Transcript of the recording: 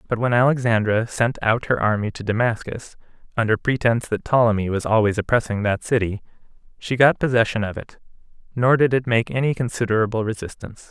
But when Alexandra sent out her army to Damascus, under pretense that Ptolemy was always oppressing that city, she got possession of it, nor did it make any considerable resistance.